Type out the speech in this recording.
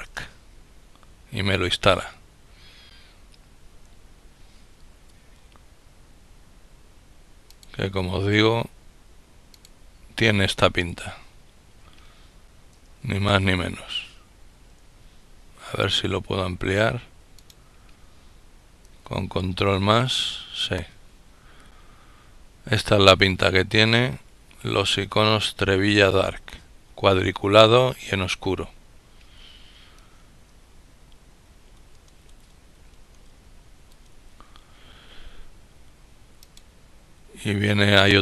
y me lo instala. Que como os digo, tiene esta pinta, ni más ni menos. A ver si lo puedo ampliar con control más. Sí, esta es la pinta que tiene. Los iconos Trevilla Dark, cuadriculado y en oscuro. Y viene, hay